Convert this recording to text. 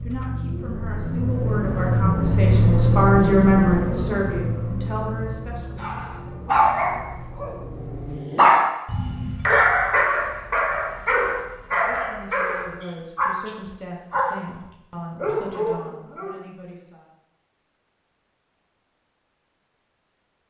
Do not keep from her a single word of our conversation as far as your memory will serve you, and tell her especially this one is for those who circumstance the same dawn of such a dawn on anybody's side.